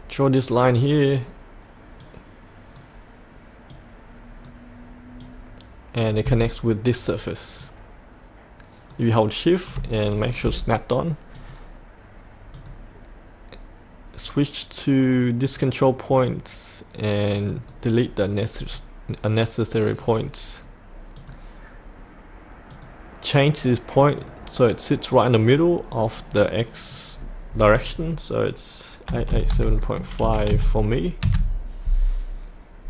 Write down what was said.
Draw this line here. And it connects with this surface. If you hold shift and make sure snapped on, switch to this control points and delete the unnecessary points. Change this point so it sits right in the middle of the X direction, so it's 887.5 for me.